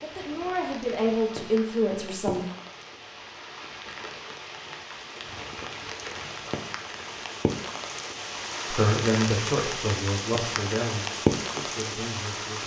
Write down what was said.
but that Nora had been able to influence her somehow. Then the short story of Luster Downs would end with